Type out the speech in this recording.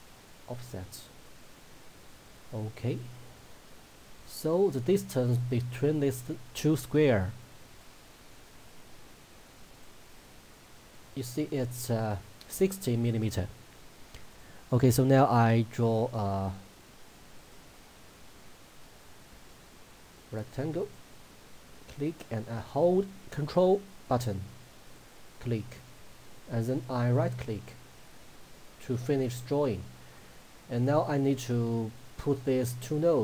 offsets. Okay, so the distance between these two squares, you see it's 60 millimeter. Okay, so now I draw a rectangle, click, and I hold Control button, click, and then I right click to finish drawing. And now I need to put these two nodes